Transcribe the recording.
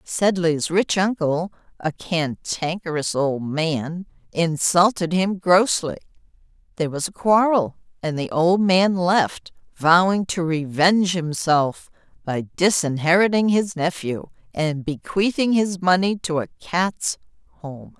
Sedley's rich uncle, a cantankerous old man, insulted him grossly. There was a quarrel, and the old man left, vowing to revenge himself by disinheriting his nephew and bequeathing his money to a cat's home.